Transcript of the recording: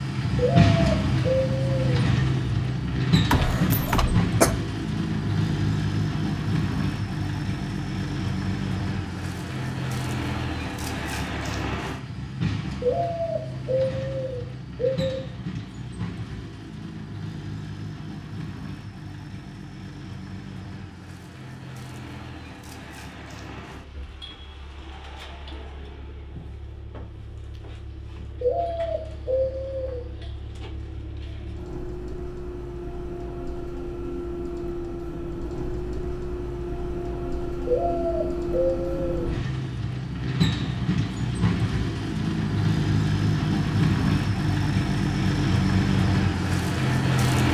(no speech)